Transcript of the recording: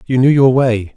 You knew your way.